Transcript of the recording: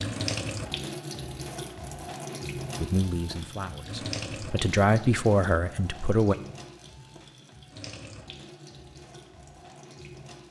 with new leaves and flowers, but to drive before her and to put away